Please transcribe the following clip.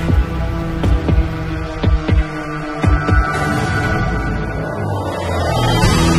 (no speech)